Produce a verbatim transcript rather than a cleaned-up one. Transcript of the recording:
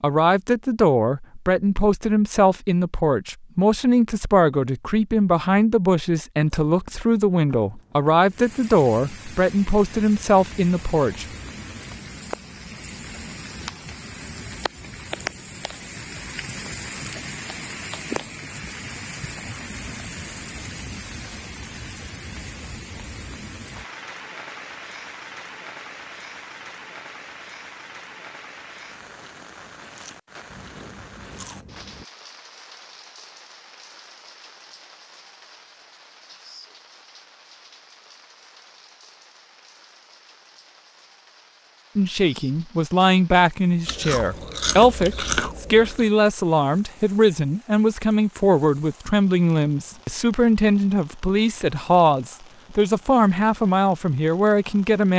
Arrived at the door, Breton posted himself in the porch, motioning to Spargo to creep in behind the bushes and to look through the window. Arrived at the door, Breton posted himself in the porch. Shaking, was lying back in his chair. Elphick, scarcely less alarmed, had risen and was coming forward with trembling limbs. The superintendent of police at Hawes. There's a farm half a mile from here where I can get a man